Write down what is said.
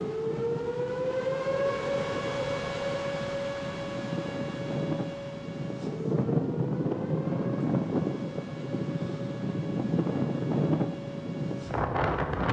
(no speech)